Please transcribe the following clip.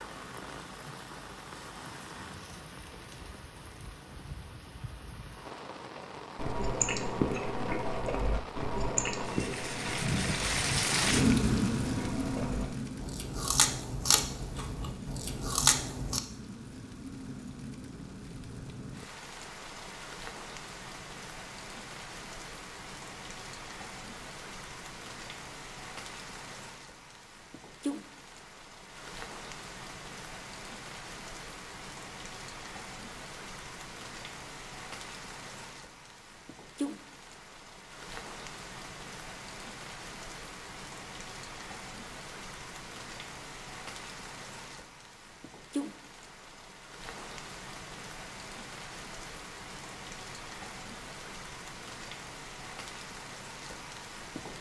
(no speech)